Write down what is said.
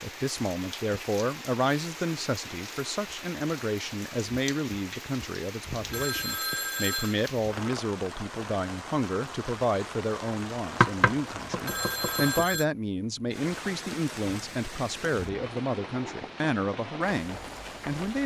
At this moment, therefore, arises the necessity for such an emigration as may relieve the country of its population, may permit all the miserable people dying of hunger to provide for their own wants in a new country, and by that means may increase the influence and prosperity of the mother country. Manner of a harangue, and when they